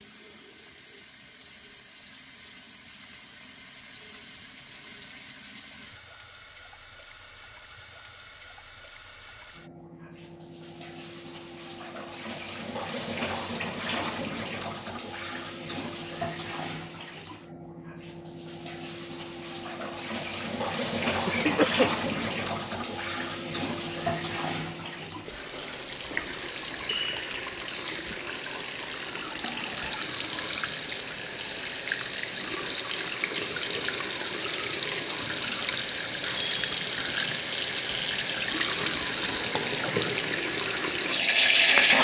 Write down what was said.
(no speech)